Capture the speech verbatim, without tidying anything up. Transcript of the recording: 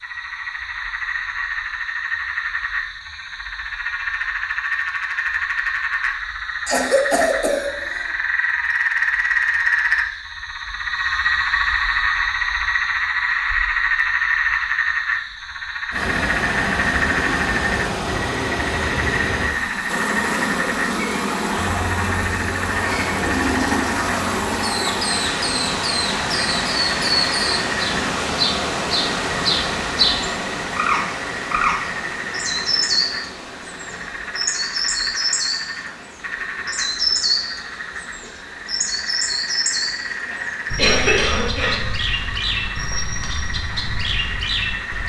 (no speech)